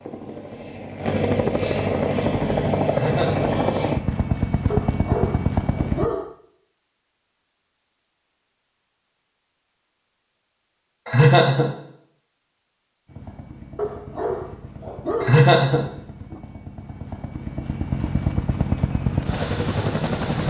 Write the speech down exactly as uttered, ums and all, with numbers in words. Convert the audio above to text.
(no speech)